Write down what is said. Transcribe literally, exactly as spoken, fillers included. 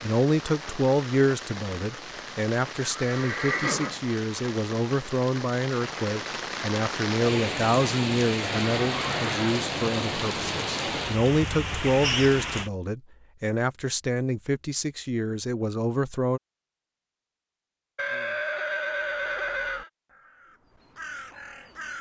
It only took twelve years to build it, and after standing fifty-six years, it was overthrown by an earthquake, and after nearly a thousand years, the metal was used for other purposes. It only took twelve years to build it, and after standing fifty-six years, it was overthrown.